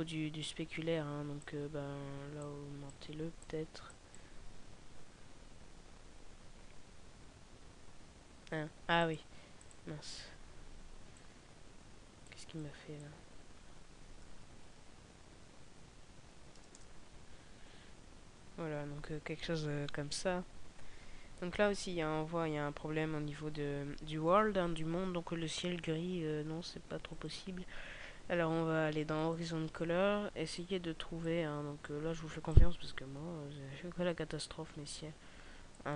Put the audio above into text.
du spéculaire, hein, donc là augmentez-le peut-être. Hein, ah oui, mince. Qu'est-ce qu'il m'a fait là? Voilà, donc quelque chose comme ça. Donc là aussi, on voit il y a un problème au niveau du world, hein, du monde. Donc le ciel gris, non, c'est pas trop possible. Alors on va aller dans Horizon Color, essayer de trouver. Hein, donc là, je vous fais confiance parce que moi, j'ai fait la catastrophe, messieurs.